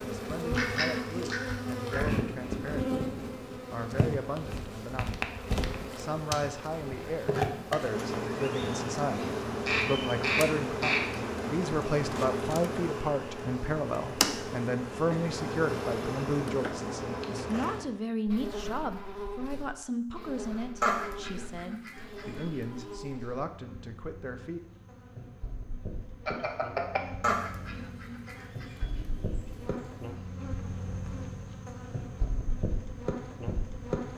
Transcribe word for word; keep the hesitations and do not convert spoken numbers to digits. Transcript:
is blended with palette blue and yellow transparent, are very abundant in the mountain. Some rise high in the air, others, living in society, look like fluttering clouds. These were placed about five feet apart and parallel, and then firmly secured by bamboo joists. It's not a very neat job, for I got some puckers in it, she said. The Indians seemed reluctant to quit their feet.